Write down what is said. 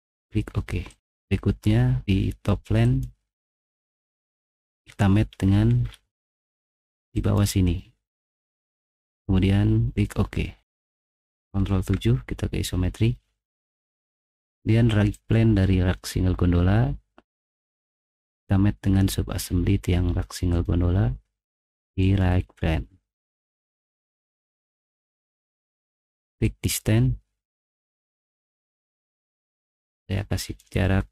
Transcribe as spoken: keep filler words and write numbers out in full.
klik OK. Berikutnya di top line kita match dengan di bawah sini, kemudian klik OK. Ctrl tujuh, kita ke isometri. Kemudian right plane dari rack single gondola kita match dengan sub assembly tiang rack single gondola di right plane. Klik distance, saya kasih jarak